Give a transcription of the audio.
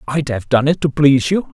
I'd have done it to please you.